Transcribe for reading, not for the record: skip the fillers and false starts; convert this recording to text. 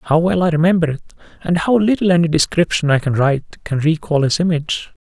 how well I remember it, and how little any description I can write can recall his image.